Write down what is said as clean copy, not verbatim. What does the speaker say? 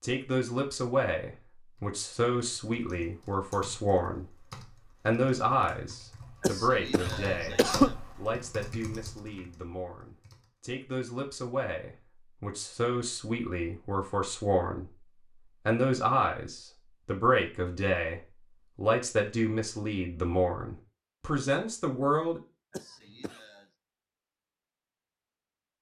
Take those lips away, which so sweetly were forsworn, and those eyes, to break of day, lights that do mislead the morn. Take those lips away, which so sweetly were forsworn, and those eyes, the break of day, lights that do mislead the morn. Presents the world